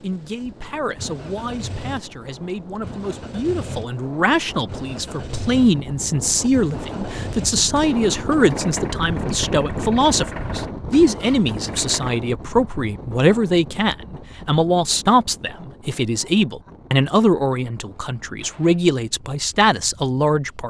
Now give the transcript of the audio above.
In gay Paris, a wise pastor has made one of the most beautiful and rational pleas for plain and sincere living that society has heard since the time of the Stoic philosophers. These enemies of society appropriate whatever they can, and the law stops them if it is able, and in other Oriental countries regulates by status a large part